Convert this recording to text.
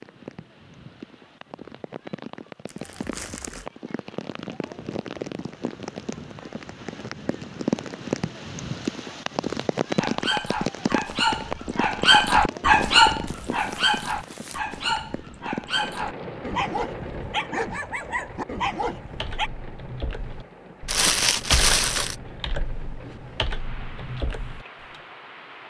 (no speech)